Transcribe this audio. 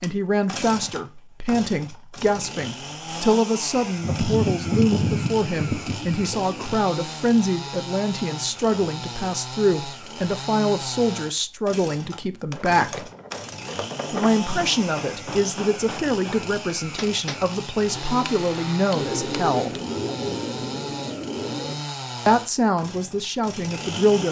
and he ran faster, panting, gasping, till of a sudden the portals loomed before him, and he saw a crowd of frenzied Atlanteans struggling to pass through, and a file of soldiers struggling to keep them back. My impression of it is that it's a fairly good representation of the place popularly known as Hell. That sound was the shouting of the Drilgo.